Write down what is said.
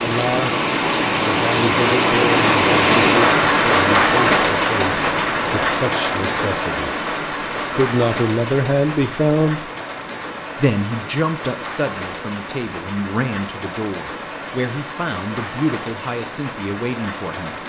such necessity. Could not another hand be found? Then he jumped up suddenly from the table and ran to the door, where he found the beautiful Hyacinthia waiting for him.